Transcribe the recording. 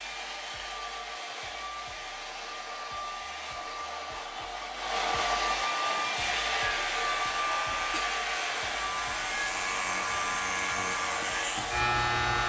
(no speech)